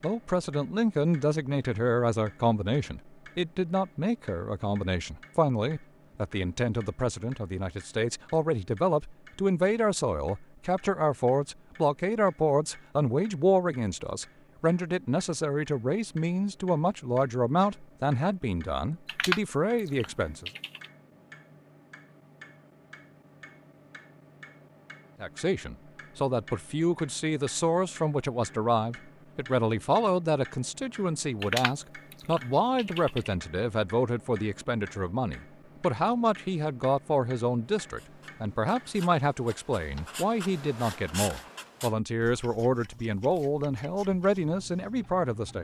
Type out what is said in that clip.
Though President Lincoln designated her as a combination, it did not make her a combination. Finally, that the intent of the President of the United States already developed to invade our soil, capture our forts, blockade our ports, and wage war against us, rendered it necessary to raise means to a much larger amount than had been done to defray the expenses. Taxation, so that but few could see the source from which it was derived, it readily followed that a constituency would ask, not why the representative had voted for the expenditure of money, but how much he had got for his own district, and perhaps he might have to explain why he did not get more. Volunteers were ordered to be enrolled and held in readiness in every part of the state.